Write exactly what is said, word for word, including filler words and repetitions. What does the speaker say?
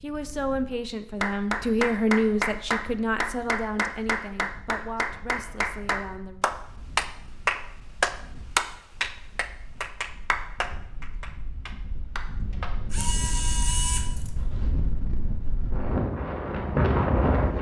He was so impatient for them to hear her news that she could not settle down to anything, but walked restlessly around the room.